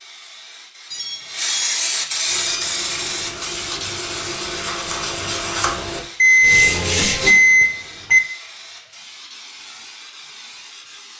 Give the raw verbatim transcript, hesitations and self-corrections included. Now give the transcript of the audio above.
(no speech)